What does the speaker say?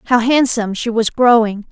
how handsome she was growing.